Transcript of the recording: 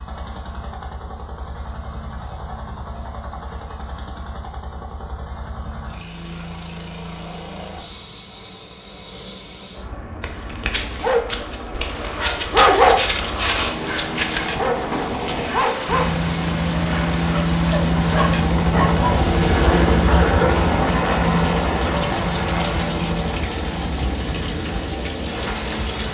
(no speech)